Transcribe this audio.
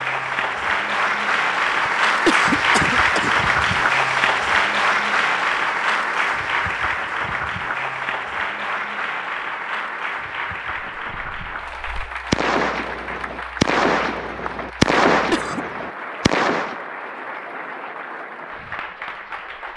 (no speech)